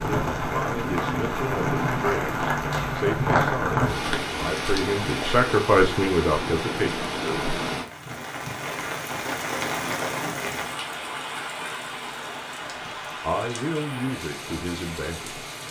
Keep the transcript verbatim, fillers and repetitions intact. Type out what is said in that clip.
I pray him to sacrifice me without hesitation. I will use it to his advantage.